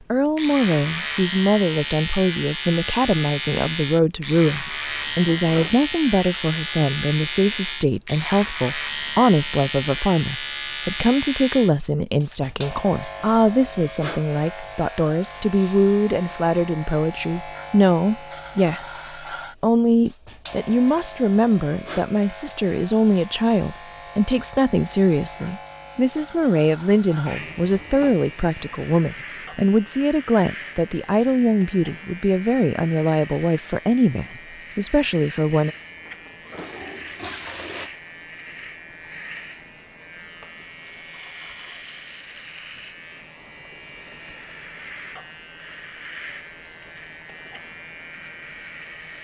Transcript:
Earl Moray, whose mother looked on poesy as the macadamizing of the road to ruin, and desired nothing better for her son than the safe estate and healthful, honest life of a farmer, had come to take a lesson in stacking corn. Ah, this was something like, thought Doris, to be wooed and flattered in poetry. No, yes, only that you must remember that my sister is only a child and takes nothing seriously. Mrs. Moray of Lindenholm was a thoroughly practical woman, and would see at a glance that the idle young beauty would be a very unreliable wife for any man, especially for one.